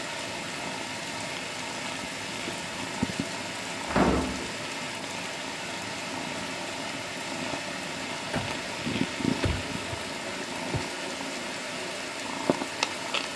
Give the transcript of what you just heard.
(no speech)